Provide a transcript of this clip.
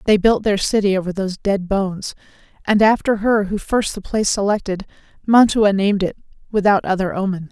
They built their city over those dead bones, and after her who first the place selected, Mantua named it, without other omen.